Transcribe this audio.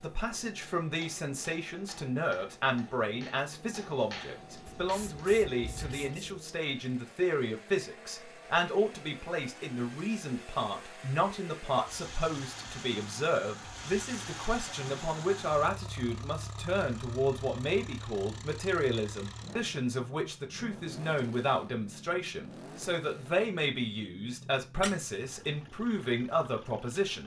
The passage from these sensations to nerves and brain as physical objects belongs really to the initial stage in the theory of physics, and ought to be placed in the reasoned part, not in the part supposed to be observed. This is the question upon which our attitude must turn towards what may be called materialism, conditions of which the truth is known without demonstration, so that they may be used as premises in proving other propositions.